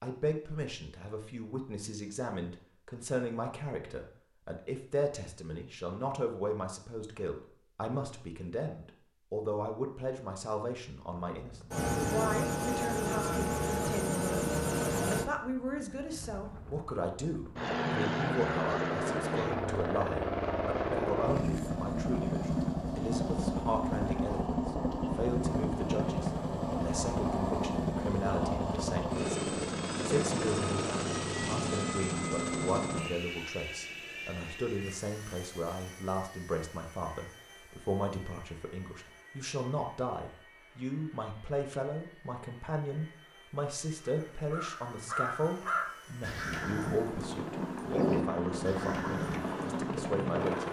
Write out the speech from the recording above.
I beg permission to have a few witnesses examined concerning my character, and if their testimony shall not overweigh my supposed guilt, I must be condemned, although I would pledge my salvation on my innocence. Why, returned the housekeeper to the table. I thought we were as good as so. What could I do? The evil hour I subscribed to a lie, but never only for my true image. Elizabeth's heart-rending eloquence failed to move the judges in their second conviction of the criminality of the same person. 6 years ago, past and agreed but one indelible trace, and I stood in the same place where I last embraced my father before my departure for Ingolstadt. You shall not die. You, my playfellow, my companion, my sister, perish on the scaffold? No, you all pursued, even if I were so far as to persuade my relative